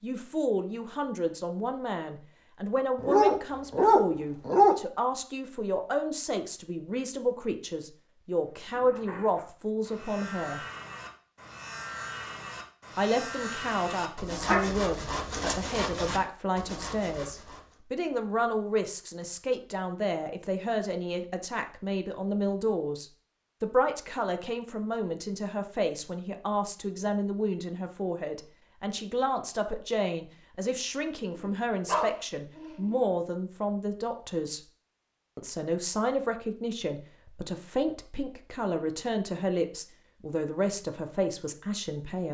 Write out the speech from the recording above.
You fool, you hundreds on one man, and when a woman comes before you to ask you for your own sakes to be reasonable creatures, your cowardly wrath falls upon her. I left them cowed up in a small room at the head of a back flight of stairs, bidding them run all risks and escape down there if they heard any attack made on the mill doors. The bright colour came for a moment into her face when he asked to examine the wound in her forehead, and she glanced up at Jane, as if shrinking from her inspection more than from the doctor's. So no sign of recognition, but a faint pink colour returned to her lips, although the rest of her face was ashen pale.